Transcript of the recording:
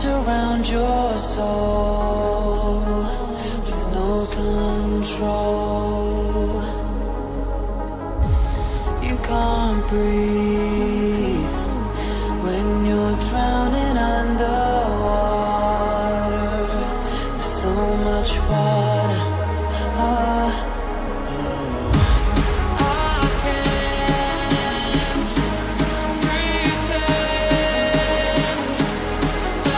Around your soul with no control. You can't breathe when you're drowning underwater. There's so much water.